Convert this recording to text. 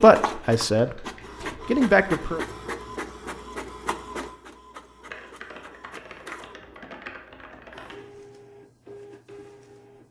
But, I said, getting back to